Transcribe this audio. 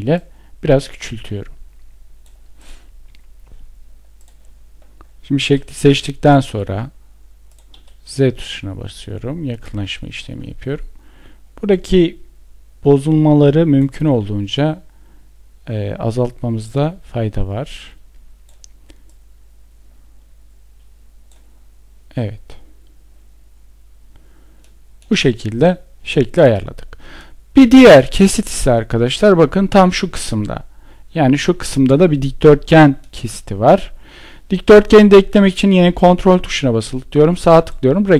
ile biraz küçültüyorum. Şimdi şekli seçtikten sonra Z tuşuna basıyorum. Yakınlaşma işlemi yapıyorum. Buradaki bozulmaları mümkün olduğunca azaltmamızda fayda var. Evet. Bu şekilde şekli ayarladık. Bir diğer kesit ise arkadaşlar bakın tam şu kısımda. Yani şu kısımda da bir dikdörtgen kesiti var. Dikdörtgeni de eklemek için yine kontrol tuşuna basılı tutuyorum. Sağ tıklıyorum.